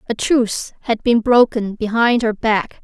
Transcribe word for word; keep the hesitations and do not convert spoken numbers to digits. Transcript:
A truce had been broken behind her back,